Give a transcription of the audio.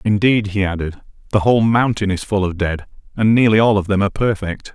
Indeed, he added, the whole mountain is full of dead, and nearly all of them are perfect.